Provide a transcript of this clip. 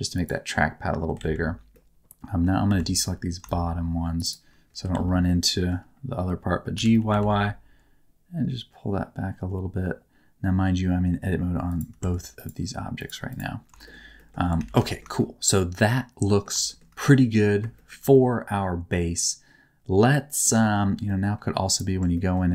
just to make that trackpad a little bigger. Now I'm going to deselect these bottom ones so I don't run into the other part, but GYY, and just pull that back a little bit. Now, mind you, I'm in edit mode on both of these objects right now. Okay, cool. So that looks pretty good for our base. Let's, now could also be when you go in